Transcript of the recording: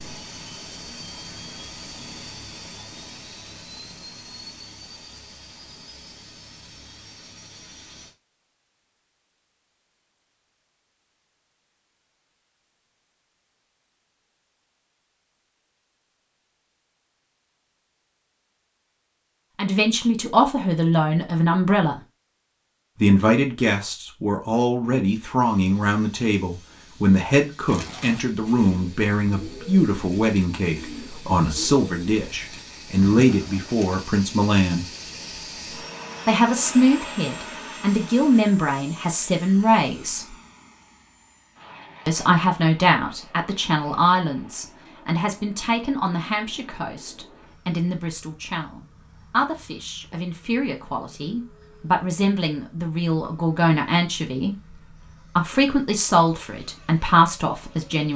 and eventually to offer her the loan of an umbrella. The invited guests were already thronging round the table when the head cook entered the room bearing a beautiful wedding cake on a silver dish and laid it before Prince Milan. They have a smooth head, and the gill membrane has 7 rays. This, I have no doubt, at the Channel Islands, and has been taken on the Hampshire coast and in the Bristol Channel. Other fish of inferior quality, but resembling the real Gorgona anchovy, are frequently sold for it and passed off as genuine.